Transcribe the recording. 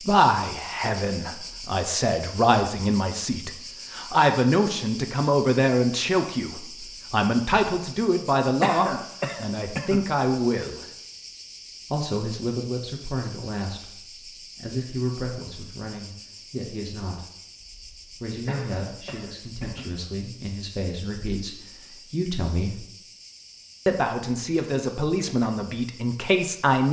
By heaven, I said, rising in my seat. I've a notion to come over there and choke you. I'm entitled to do it by the law, and I think I will. Also, his livid lips are parted at last, as if he were breathless with running, yet he is not. Raising her head, she looks contemptuously in his face and repeats, "You tell me." Step out and see if there's a policeman on the beat in case I need